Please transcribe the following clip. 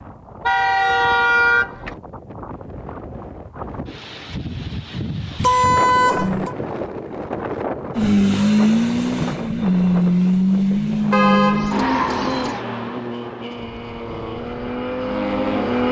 (no speech)